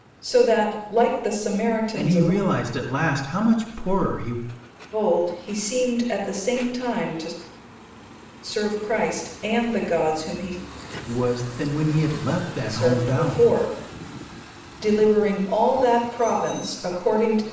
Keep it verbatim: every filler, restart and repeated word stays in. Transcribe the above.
So that, like the Samaritan, and he realized at last how much poorer he was. He seemed at the same time to serve Christ and the gods whom he was than when he had left that home before, delivering all that province according to